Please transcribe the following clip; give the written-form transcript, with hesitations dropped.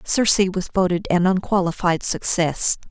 Cersei was voted an unqualified success.